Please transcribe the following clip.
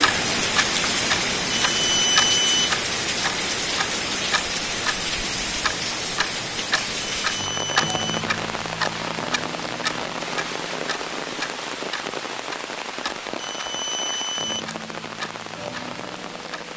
(no speech)